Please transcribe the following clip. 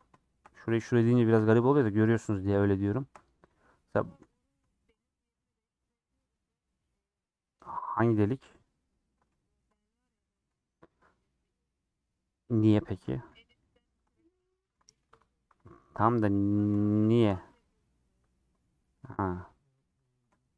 Şuraya deyince biraz garip oluyor da görüyorsunuz diye öyle diyorum. Mesela hangi delik? Niye peki? Tam da niye? Ha.